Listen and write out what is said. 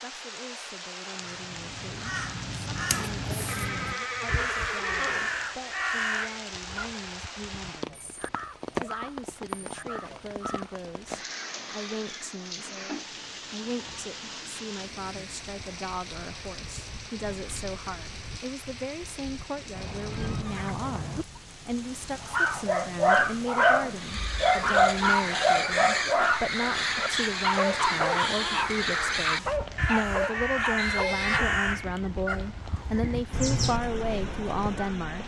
That's what it is, said the little maiden initially. Something does mean others of reality, but in reality my name is Remembrance. 'Tis I who sit in the tree that grows and grows. I winked to Mizo. I winked to see my father strike a dog or a horse. He does it so hard. It was the very same courtyard where we now are, and we stuck sticks in the ground and made a garden, a jolly merry children, but not to the Round Tower or to Friedrichsburg. No, the little Dorms wound her arms round the boy, and then they flew far away through all Denmark.